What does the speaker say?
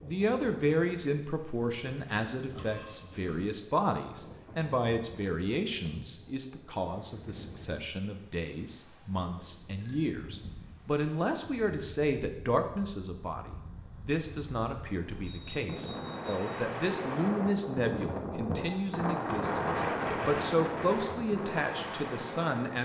The other varies in proportion as it affects various bodies, and by its variations is the cause of the succession of days, months, and years. But unless we are to say that darkness is a body, this does not appear to be the case. That this luminous nebula continues in existence, but so closely attached to the sun